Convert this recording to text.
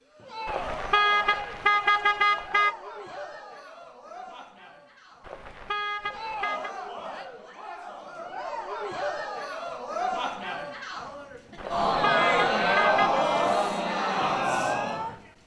(no speech)